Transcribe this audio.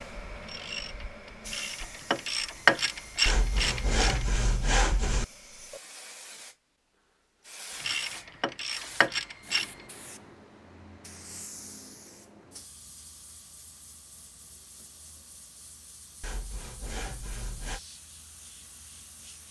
(no speech)